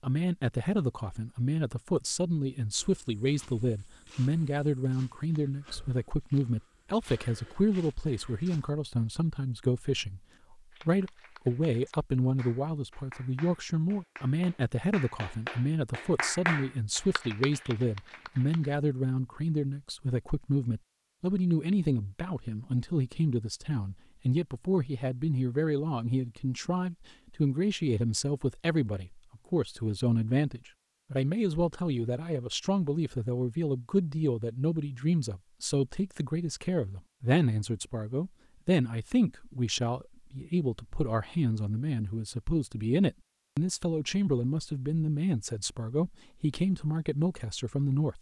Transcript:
A man at the head of the coffin, a man at the foot, suddenly and swiftly raised the lid. The men gathered round, craned their necks with a quick movement. Elphick has a queer little place where he and Cardlestone sometimes go fishing. Right away up in one of the wildest parts of the Yorkshire moor. A man at the head of the coffin, a man at the foot, suddenly and swiftly raised the lid. The men gathered round, craned their necks with a quick movement. Nobody knew anything about him until he came to this town, and yet before he had been here very long he had contrived to ingratiate himself with everybody, of course to his own advantage. But I may as well tell you that I have a strong belief that they'll reveal a good deal that nobody dreams of, so take the greatest care of them. Then, answered Spargo, then I think we shall be able to put our hands on the man who is supposed to be in it. And this fellow Chamberlain must have been the man, said Spargo. He came to Market Milcaster from the north.